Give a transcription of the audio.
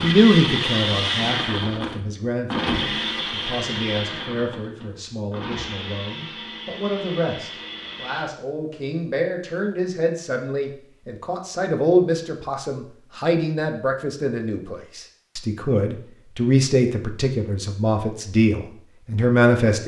He knew he could count on half the amount from his grandfather, and possibly ask Hereford for a small additional loan. But what of the rest? At last old King Bear turned his head suddenly and caught sight of old Mr. Possum hiding that breakfast in a new place. He could, to restate the particulars of Moffat's deal and her manifest